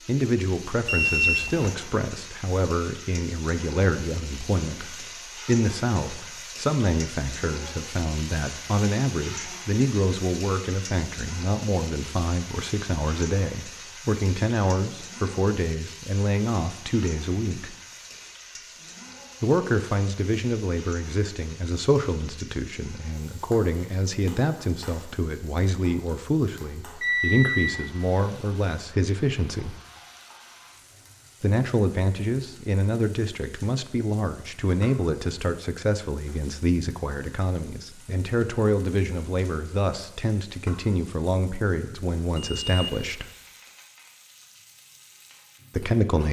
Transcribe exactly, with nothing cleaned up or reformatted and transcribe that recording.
Individual preferences are still expressed, however, in irregularity of employment. In the South, some manufacturers have found that, on an average, the Negroes will work in a factory not more than five or six hours a day, working ten hours for four days and laying off two days a week. The worker finds division of labor existing as a social institution, and according as he adapts himself to it wisely or foolishly, it increases more or less his efficiency. The natural advantages in another district must be large to enable it to start successfully against these acquired economies, and territorial division of labor thus tends to continue for long periods when once established. The chemical